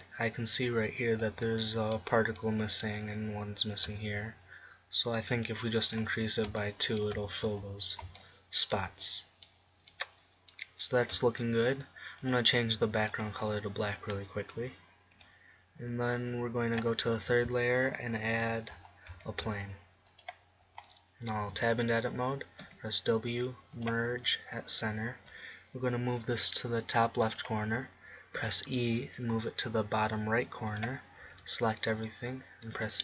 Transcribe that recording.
I can see right here that there's a particle missing and one's missing here. So I think if we just increase it by 2, it'll fill those spots. So that's looking good. I'm going to change the background color to black really quickly. And then we're going to go to the third layer and add a plane. And I'll tab into edit mode, press W, merge at center. We're going to move this to the top left corner, press E and move it to the bottom right corner, select everything and press